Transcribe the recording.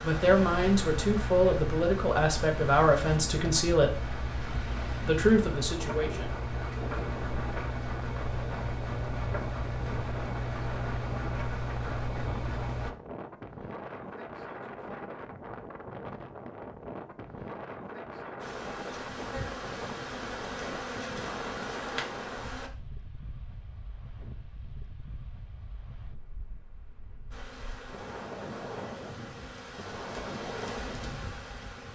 But their minds were too full of the political aspect of our offense to conceal it. The truth of the situation.